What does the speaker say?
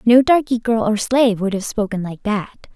No darky girl or slave would have spoken like that.